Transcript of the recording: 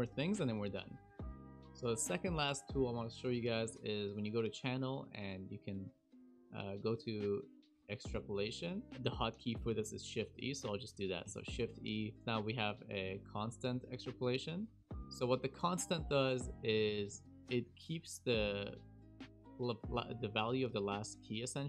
things and then we're done. So the second last tool I want to show you guys is when you go to channel and you can go to extrapolation. The hotkey for this is Shift E, so I'll just do that. So Shift E. Now we have a constant extrapolation. So what the constant does is it keeps the value of the last key essentially.